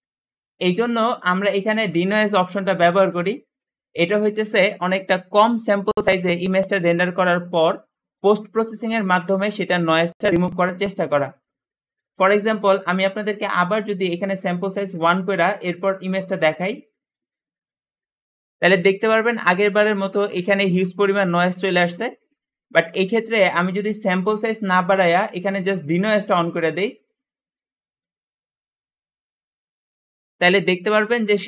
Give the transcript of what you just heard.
এই জন্য আমরা এখানে ডিনয়েজ অপশনটা ব্যবহার করি। এটা হইতেছে অনেকটা কম স্যাম্পল সাইজে ইমেজটা রেন্ডার করার পর পোস্ট প্রসেসিং এর মাধ্যমে সেটা নয়েজটা রিমুভ করার চেষ্টা করা। ফর এক্সাম্পল আমি আপনাদেরকে আবার যদি এখানে স্যাম্পল সাইজ 1 করে এরপর ইমেজটা দেখাই, তাহলে দেখতে পারবেন আগের বারের মতো এখানে হিউজ পরিমাণ নয়েজ চলে আসছে। বাট এই ক্ষেত্রে আমি যদি স্যাম্পল সাইজ না বাড়াইয়া এখানে জাস্ট ডিনয়েজটা অন করে দেই, তাহলে দেখতে পারবেন যে